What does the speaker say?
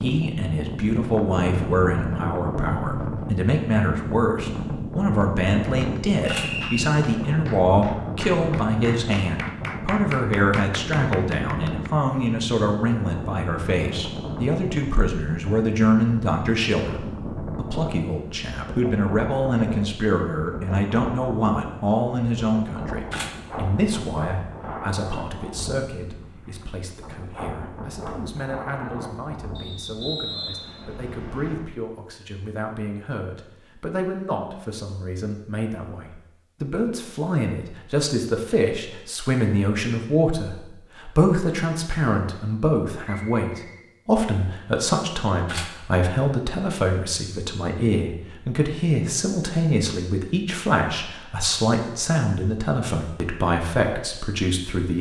He and his beautiful wife were in our power, and to make matters worse, one of our band lay dead beside the inner wall, killed by his hand. Part of her hair had straggled down and hung in a sort of ringlet by her face. The other two prisoners were the German Dr. Schiller, a plucky old chap who'd been a rebel and a conspirator and I don't know what, all in his own country. In this wire, as a part of its circuit, is placed the coherer. I suppose men and animals might have been so organised that they could breathe pure oxygen without being heard, but they were not, for some reason, made that way. The birds fly in it, just as the fish swim in the ocean of water. Both are transparent and both have weight. Often, at such times, I have held the telephone receiver to my ear and could hear simultaneously with each flash a slight sound in the telephone by effects produced through the